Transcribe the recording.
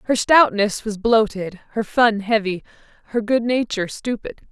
Her stoutness was bloated, her fun heavy, her good nature stupid.